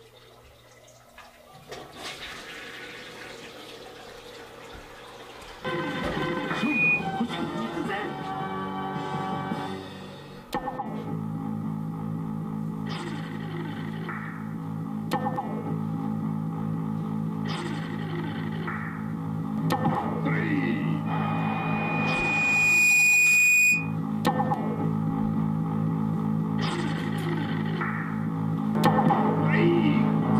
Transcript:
(no speech)